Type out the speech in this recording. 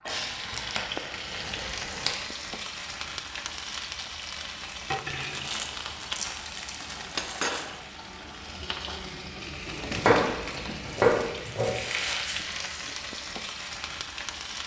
(no speech)